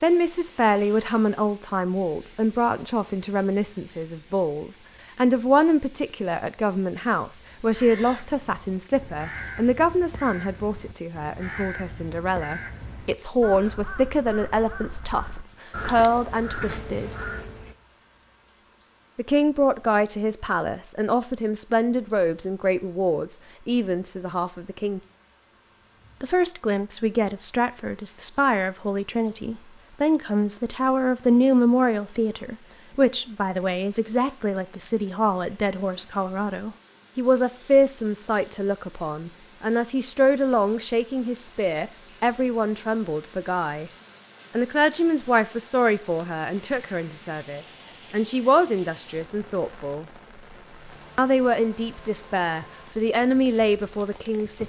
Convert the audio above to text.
Then Mrs. Fairlie would hum an old-time waltz and branch off into reminiscences of balls, and of one in particular at Government House, where she had lost her satin slipper, and the governor's son had brought it to her and called her Cinderella. Its horns were thicker than an elephant's tusks, curled and twisted. The king brought Guy to his palace and offered him splendid robes and great rewards, even to the half of the kingdom. The first glimpse we get of Stratford is the spire of Holy Trinity. Then comes the tower of the new Memorial Theatre, which, by the way, is exactly like the City Hall at Dead Horse, Colorado. He was a fearsome sight to look upon, and as he strode along shaking his spear, everyone trembled for Guy. And the clergyman's wife was sorry for her and took her into service, and she was industrious and thoughtful. Now they were in deep despair, for the enemy lay before the king's city